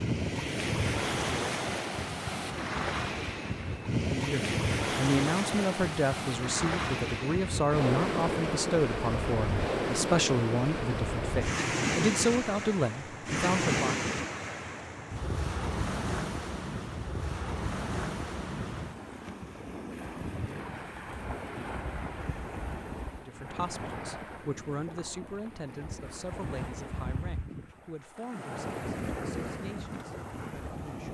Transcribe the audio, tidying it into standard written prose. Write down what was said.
And the announcement of her death was received with a degree of sorrow not often bestowed upon a foreigner, especially one of a different faith. I did so without delay, and found her body. Different hospitals, which were under the superintendence of several ladies of high rank, who had formed themselves into associations.